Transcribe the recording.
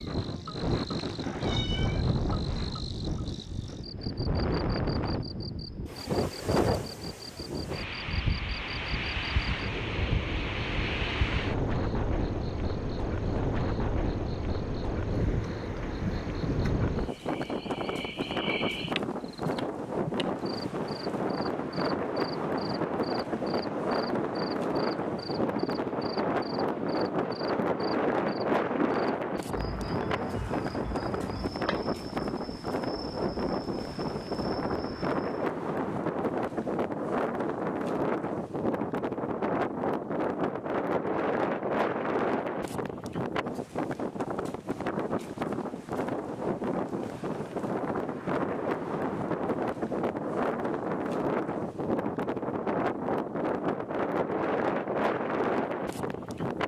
(no speech)